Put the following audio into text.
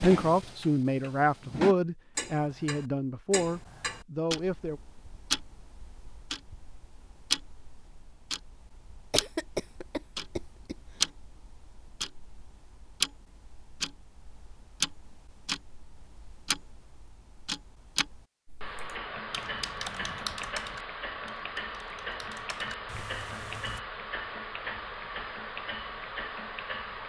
Pencroft soon made a raft of wood, as he had done before, though if there